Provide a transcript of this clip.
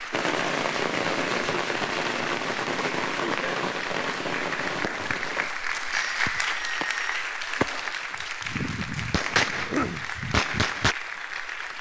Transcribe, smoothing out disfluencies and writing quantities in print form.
(no speech)